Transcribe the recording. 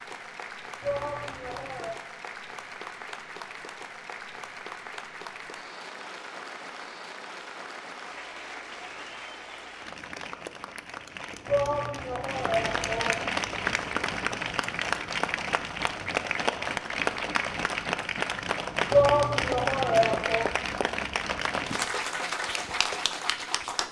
(no speech)